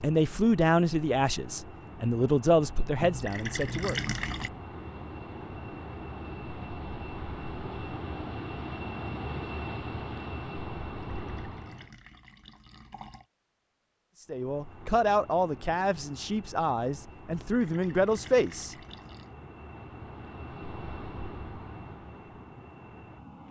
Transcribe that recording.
And they flew down into the ashes, and the little doves put their heads down and set to work. Stable cut out all the calves and sheep's eyes and threw them in Gretel's face.